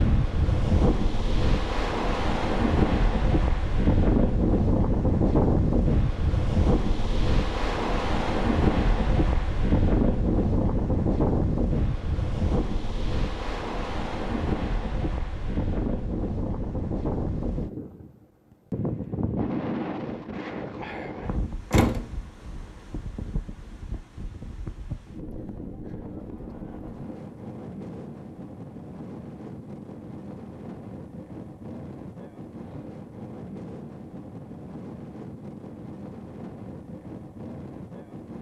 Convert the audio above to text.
(no speech)